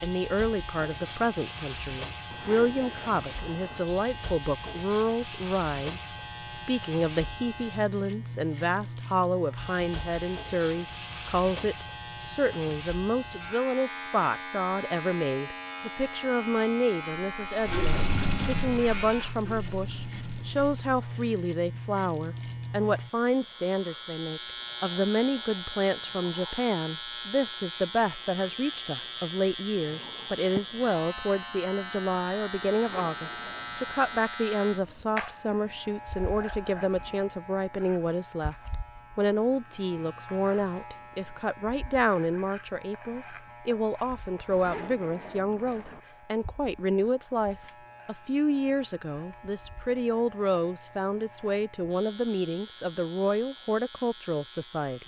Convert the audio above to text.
In the early part of the present century, William Cobbett, in his delightful book Rural Rides, speaking of the heathy headlands and vast hollow of Hindhead in Surrey, calls it certainly the most villainous spot God ever made. The picture of my neighbor, Mrs. Edgeworth, picking me a bunch from her bush, shows how freely they flower and what fine standards they make. Of the many good plants from Japan, this is the best that has reached us of late years, but it is well, towards the end of July or beginning of August, to cut back the ends of soft summer shoots in order to give them a chance of ripening what is left. When an old tea looks worn out, if cut right down in March or April, it will often throw out vigorous young growth and quite renew its life. A few years ago, this pretty old rose found its way to one of the meetings of the Royal Horticultural Society.